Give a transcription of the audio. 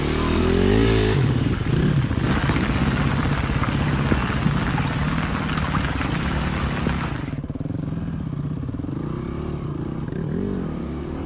(no speech)